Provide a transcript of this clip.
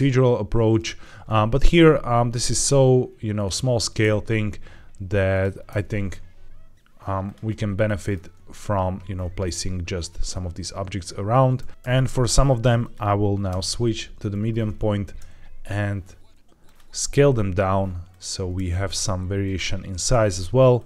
procedural approach, but here this is so, you know, small scale thing that I think we can benefit from, you know, placing just some of these objects around. And for some of them I will now switch to the median point and scale them down so we have some variation in size as well.